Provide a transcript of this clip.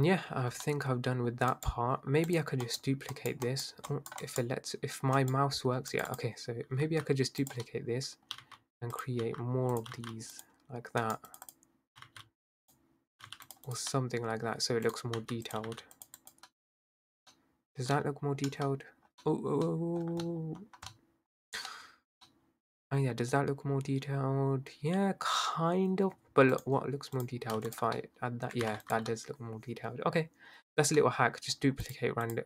Yeah, I think I've done with that part. Maybe I could just duplicate this. If my mouse works, yeah, okay, so maybe I could just duplicate this and create more of these like that. Or something like that, so it looks more detailed. Does that look more detailed? Oh yeah, does that look more detailed? Yeah, kind of. But look, what looks more detailed if I add that? Yeah, that does look more detailed. Okay, that's a little hack. Just duplicate random